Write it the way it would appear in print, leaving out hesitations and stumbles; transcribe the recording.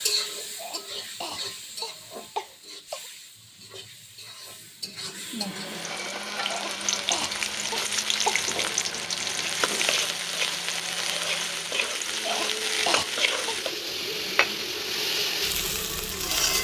(no speech)